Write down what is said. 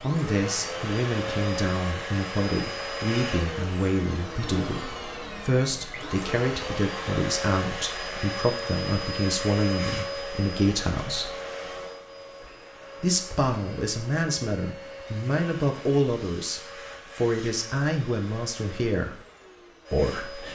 On this, the women came down in a body, weeping and wailing pitiably. First, they carried the dead bodies out and propped them up against one another in the gatehouse. "This bottle is a man's matter, and mine above all others, for it is I who am master here." Or,